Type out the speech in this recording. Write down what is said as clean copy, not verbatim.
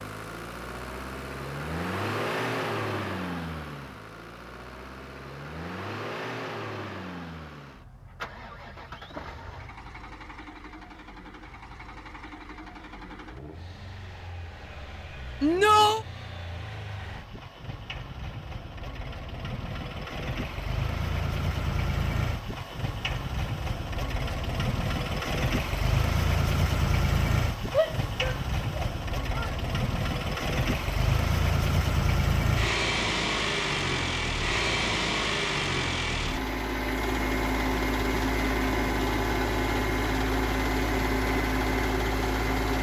No!